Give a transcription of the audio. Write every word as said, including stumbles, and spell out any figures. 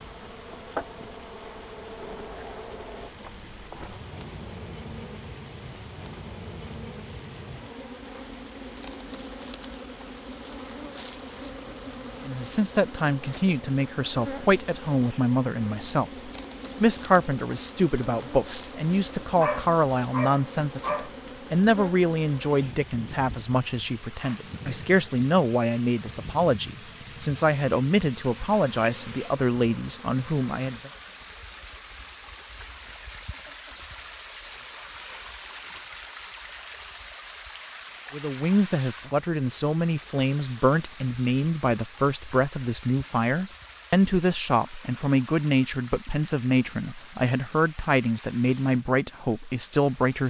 and has since that time continued to make herself quite at home with my mother and myself. Miss Carpenter was stupid about books, and used to call Carlyle nonsensical, and never really enjoyed Dickens half as much as she pretended. I scarcely know why I made this apology, since I had omitted to apologize to the other ladies on whom I had been. Were the wings that had fluttered in so many flames burnt and maimed by the first breath of this new fire? Then to this shop, and from a good-natured but pensive matron, I had heard tidings that made my bright hope a still brighter